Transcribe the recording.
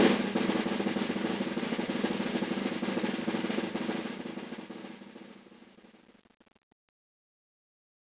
(no speech)